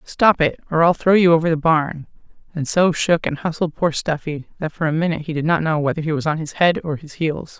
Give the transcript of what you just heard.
"Stop it, or I'll throw you over the barn," and so shook and hustled poor Stuffy that for a minute he did not know whether he was on his head or his heels.